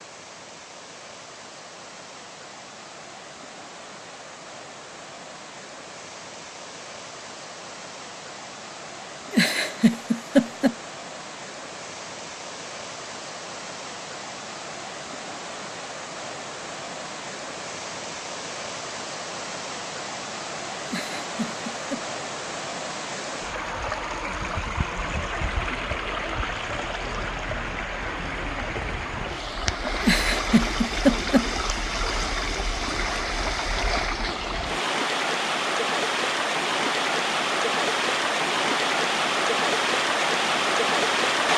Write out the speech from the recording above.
(no speech)